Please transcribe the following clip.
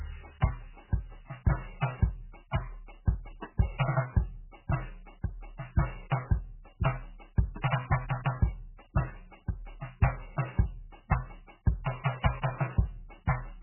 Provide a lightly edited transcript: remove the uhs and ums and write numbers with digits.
(no speech)